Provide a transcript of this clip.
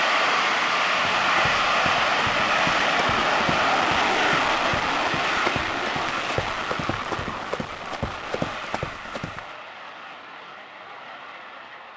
(no speech)